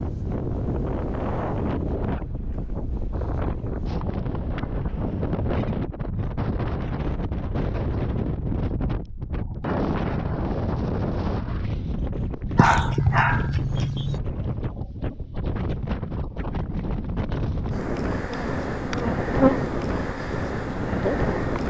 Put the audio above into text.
(no speech)